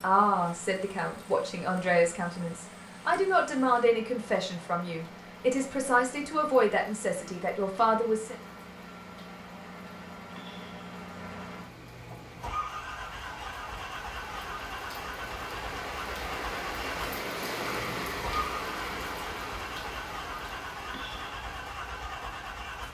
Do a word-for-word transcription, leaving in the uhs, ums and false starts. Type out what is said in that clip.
Ah, said the Count, watching Andrea's countenance. I do not demand any confession from you. It is precisely to avoid that necessity that your father was sent.